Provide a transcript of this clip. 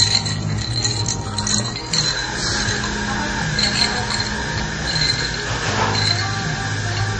(no speech)